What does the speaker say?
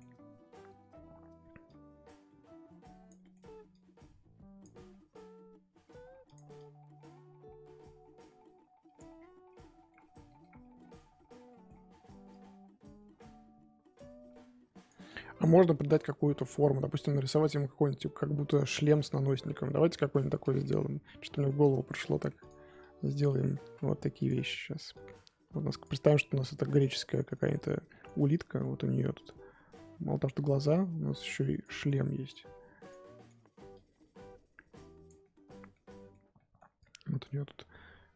А можно придать какую-то форму, допустим, нарисовать ему какой-нибудь, как будто шлем с наносником. Давайте какой-нибудь такой сделаем. Что мне в голову пришло, так сделаем вот такие вещи сейчас. Вот нас, представим, что у нас это греческая какая-то улитка, вот у нее тут мало того, что глаза, у нас еще и шлем есть. Вот у нее тут